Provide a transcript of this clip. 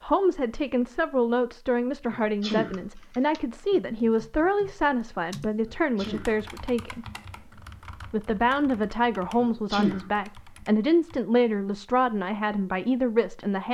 Holmes had taken several notes during Mr. Harding's evidence, and I could see that he was thoroughly satisfied by the turn which affairs were taking. With the bound of a tiger, Holmes was on his back, and an instant later Lestrade and I had him by either wrist and the